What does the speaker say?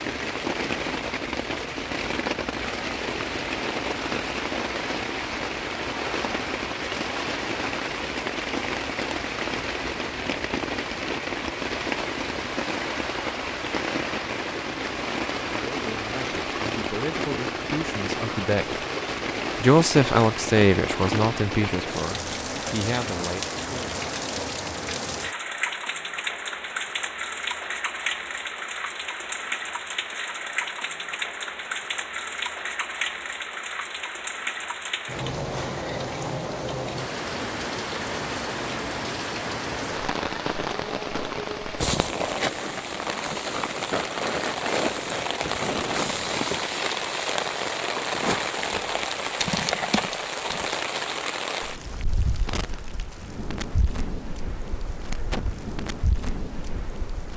Joseph Alexeyevich was not in Petersburg. He had the right choice.